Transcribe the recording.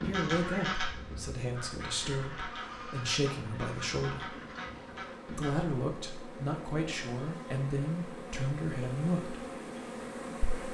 "Here, wake up," said Hansel, disturbed, and shaking her by the shoulder. Gladder looked, not quite sure, and then turned her head and looked.